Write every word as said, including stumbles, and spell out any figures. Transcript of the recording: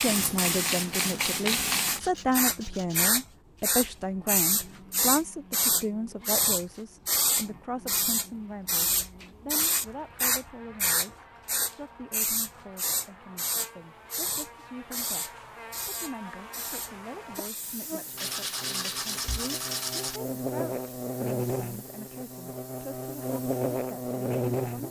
James smiled again good-naturedly, sat down at the piano, a beige-stained grand, glanced at the festoons of white roses and the cross of crimson ramblers, then, without further preliminaries, struck the opening chords and commenced to sing. This was the few things left. But remember, it takes a lot of voice to make much effort in this kind of room. This was a bird, and a person, close to the